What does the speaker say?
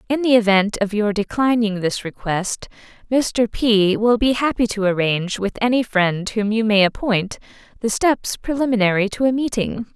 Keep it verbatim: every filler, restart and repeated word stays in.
In the event of your declining this request, Mister P will be happy to arrange with any friend whom you may appoint the steps preliminary to a meeting.